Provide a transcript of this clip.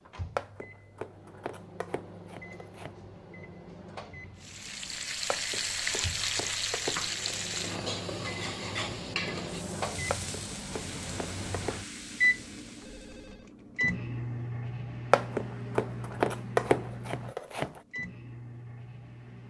(no speech)